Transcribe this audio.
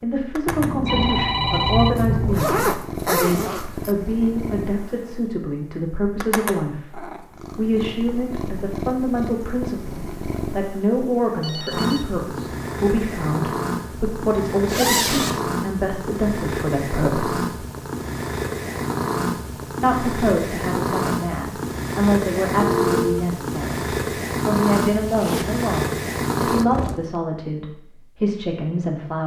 In the physical constitution of organized beings, that is, a being adapted suitably to the purposes of life, we assume it as a fundamental principle that no organ for any purpose will be found but what is also the chief and best adapted for that purpose. Not supposed to have a second man, unless it were absolutely necessary, for he had been alone so long. He loved the solitude, his chickens and flowers.